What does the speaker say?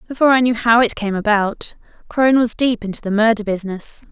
Before I knew how it came about, Crone was deep into the murder business.